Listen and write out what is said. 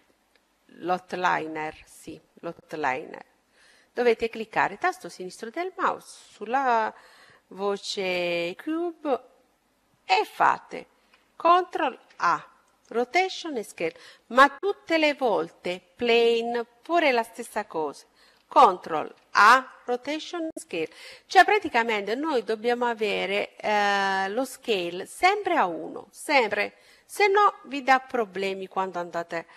l'outliner, sì, l'outliner. Dovete cliccare tasto sinistro del mouse sulla voce cube e fate CTRL A, rotation e scale, ma tutte le volte plane pure la stessa cosa. CTRL A, rotation e scale, cioè praticamente noi dobbiamo avere lo scale sempre a 1, sempre, se no vi dà problemi quando andate